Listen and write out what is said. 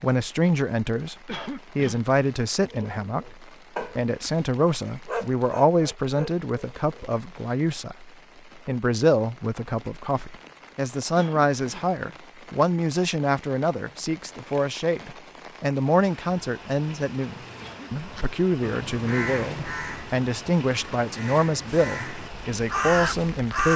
When a stranger enters, he is invited to sit in a hammock, and at Santa Rosa we were always presented with a cup of guayusa, in Brazil with a cup of coffee. As the sun rises higher, one musician after another seeks the forest shade, and the morning concert ends at noon. Peculiar to the New World, and distinguished by its enormous bill, is a quarrelsome, imperious